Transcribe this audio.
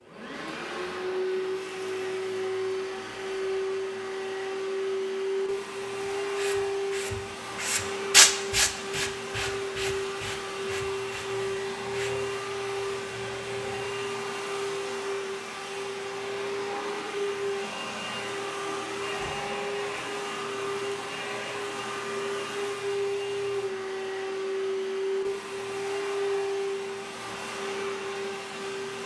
(no speech)